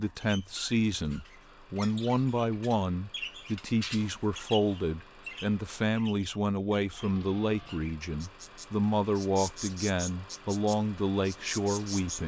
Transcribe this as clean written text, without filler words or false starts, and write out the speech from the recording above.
the 10th season, when one by one the teepees were folded and the families went away from the lake region, the mother walked again along the lake shore weeping.